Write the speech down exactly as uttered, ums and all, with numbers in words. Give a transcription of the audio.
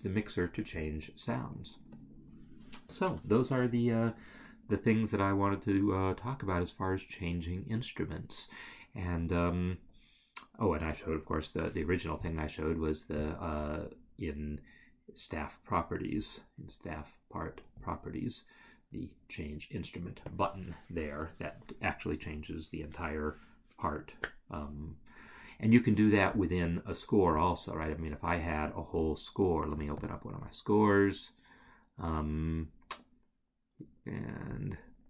the mixer to change sounds. So those are the uh, the things that I wanted to uh, talk about as far as changing instruments. And um, oh, and I showed, of course, the the original thing I showed was the uh, in staff properties, in staff part properties, the change instrument button there that actually changes the entire part. Um, and you can do that within a score also, right? I mean, if I had a whole score, let me open up one of my scores. Um, and